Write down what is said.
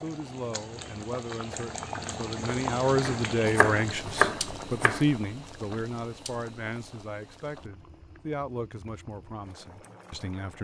Food is low and weather uncertain, so that many hours of the day are anxious. But this evening, though we're not as far advanced as I expected, the outlook is much more promising. Interesting afternoon.